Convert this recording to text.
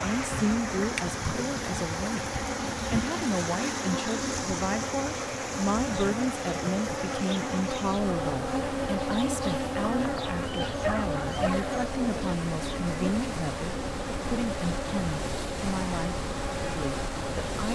I soon grew as poor as a rat, and having a wife and children to provide for, my burdens at length became intolerable, and I spent hour after hour in reflecting upon the most convenient method of putting an end to my life.